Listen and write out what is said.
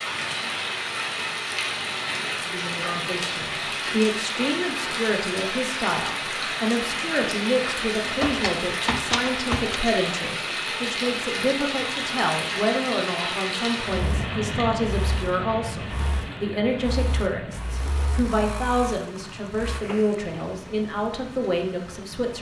The extreme obscurity of his style, an obscurity mixed with occasional bits of scientific pedantry, which makes it difficult to tell whether or not on some points his thought is obscure also. The energetic tourists, who by thousands traverse the mule trails in out-of-the-way nooks of Switzerland,